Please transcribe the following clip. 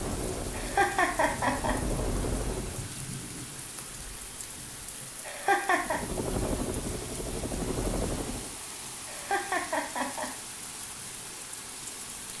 (no speech)